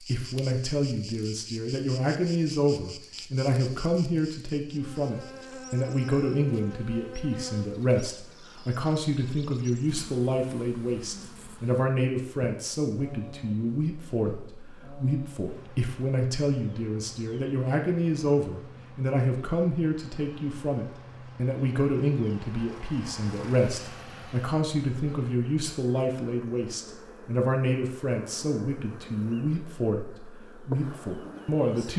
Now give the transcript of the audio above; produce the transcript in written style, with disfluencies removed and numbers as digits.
if when I tell you, dearest dear, that your agony is over, and that I have come here to take you from it, and that we go to England to be at peace and at rest, I cause you to think of your useful life laid waste, and of our native France, so wicked to you. Weep for it, weep for it. If when I tell you, dearest dear, that your agony is over, and that I have come here to take you from it, and that we go to England to be at peace and at rest, I cause you to think of your useful life laid waste, and of our native France, so wicked to you. Weep for it, weep for it. More, the two